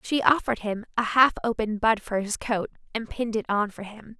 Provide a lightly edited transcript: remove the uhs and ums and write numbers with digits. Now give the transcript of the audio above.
She offered him a half-open bud for his coat and pinned it on for him.